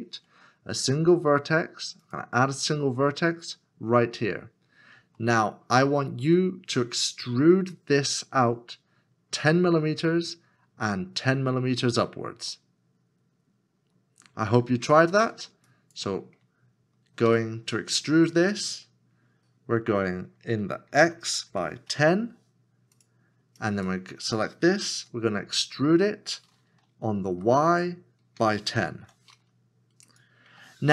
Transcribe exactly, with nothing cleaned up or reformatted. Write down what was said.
a single vertex, I'm going to add a single vertex right here. Now I want you to extrude this out ten millimeters and ten millimeters upwards. I hope you tried that. So going to extrude this, we're going in the X by ten, and then we select this, we're going to extrude it on the Y by ten.